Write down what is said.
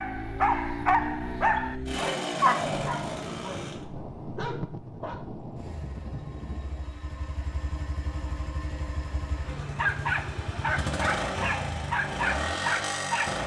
(no speech)